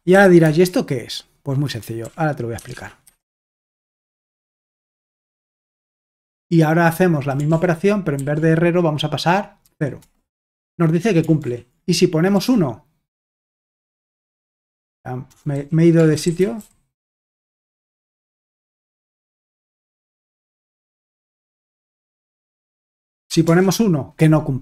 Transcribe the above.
Y ahora dirás, ¿y esto qué es? Pues muy sencillo, ahora te lo voy a explicar. Y ahora hacemos la misma operación, pero en vez de herrero vamos a pasar 0. Nos dice que cumple. Y si ponemos 1, me he ido de sitio. Si ponemos 1, que no cumple.